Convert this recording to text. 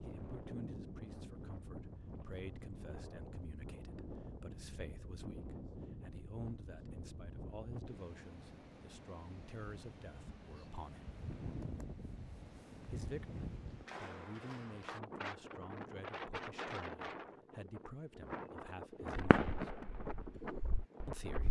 He importuned his priests for comfort, prayed, confessed, and communicated, but his faith was weak, and he owned that in spite of all his devotions, the strong terrors of death were upon him. His victory, by leading the nation from a strong dread of Popish tyranny, had deprived him of half his influence. In theory,